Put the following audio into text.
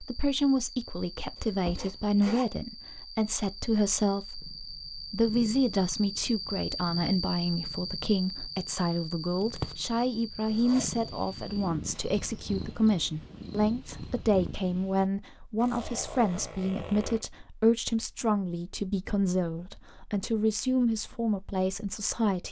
The Persian was equally captivated by Noureddin, and said to herself, "The vizier does me too great honor in buying me for the king." At sight of the gold, Scheih Ibrahim set off at once to execute the commission. At length a day came when one of his friends, being admitted, urged him strongly to be consoled, and to resume his former place in society.